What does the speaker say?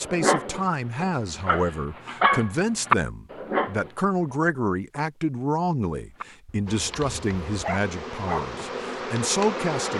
space of time has, however, convinced them that Colonel Gregory acted wrongly in distrusting his magic powers, and so cast